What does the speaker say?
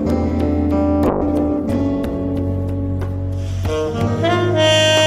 (no speech)